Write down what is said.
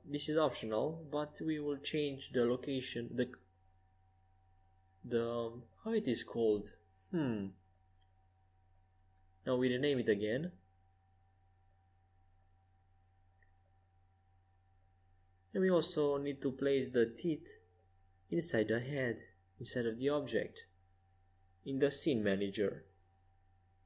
this is optional, but we will change the location, the how it is called. Now we rename it again. And we also need to place the teeth inside the head, inside of the object, in the scene manager.